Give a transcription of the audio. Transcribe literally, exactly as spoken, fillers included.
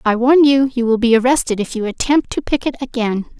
I warn you, you will be arrested if you attempt to pick it again.